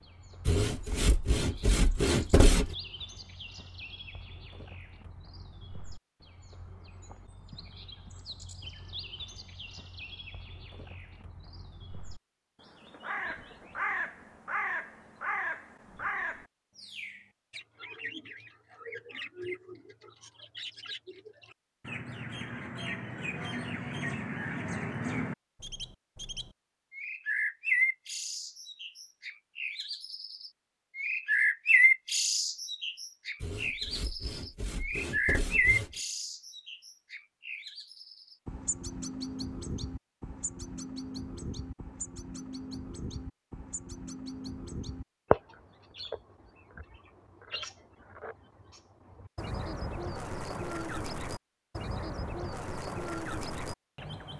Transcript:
(no speech)